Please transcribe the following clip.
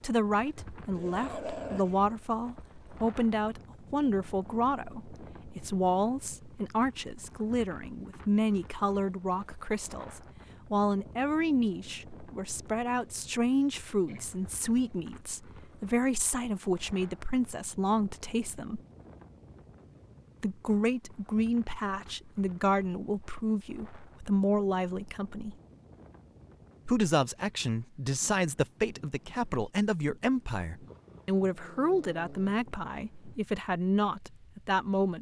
To the right and left of the waterfall opened out a wonderful grotto, its walls and arches glittering with many-colored rock crystals, while in every niche were spread out strange fruits and sweetmeats, the very sight of which made the princess long to taste them. The great green patch in the garden will prove you with a more lively company. Kutuzov's action decides the fate of the capital and of your empire, and would have hurled it at the magpie if it had not, at that moment,